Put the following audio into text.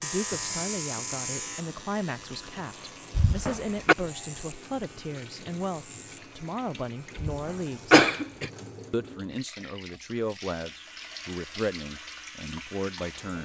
The Duke of Starleyow got it, and the climax was capped. Mrs. Innitt burst into a flood of tears, and well, tomorrow, Bunny, Nora leaves. Stood for an instant over the trio of lads who were threatening and implored by turn.